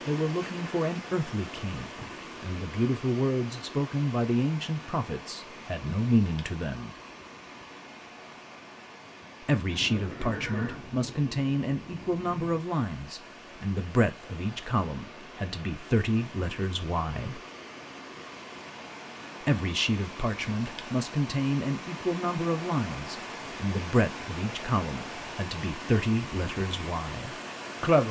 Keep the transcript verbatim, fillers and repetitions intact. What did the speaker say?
They were looking for an earthly king, and the beautiful words spoken by the ancient prophets had no meaning to them. Every sheet of parchment must contain an equal number of lines, and the breadth of each column had to be thirty letters wide. Every sheet of parchment must contain an equal number of lines, and the breadth of each column had to be thirty letters wide. Clever.